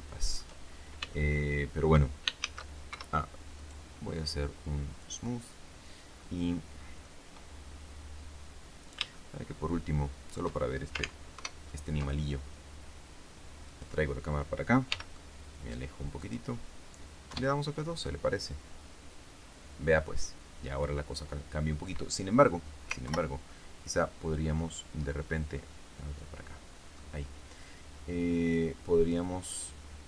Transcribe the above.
pues. Pero bueno, voy a hacer un smooth y para que por último, solo para ver este animalillo, traigo la cámara para acá, me alejo un poquitito y le damos a F12, ¿le parece? Vea pues, y ahora la cosa cambia un poquito. Sin embargo, quizá podríamos de repente, para acá, ahí, podríamos